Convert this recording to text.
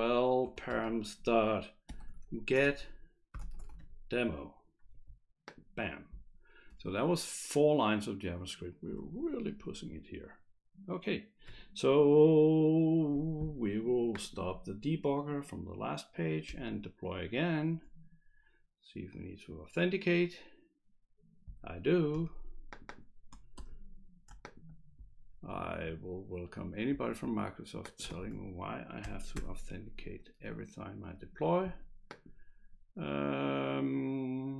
well params dot get demo. Bam. So that was 4 lines of JavaScript. We're really pushing it here. Okay, so we will stop the debugger from the last page and deploy again. See if we need to authenticate. I do. I will welcome anybody from Microsoft telling me why I have to authenticate every time I deploy.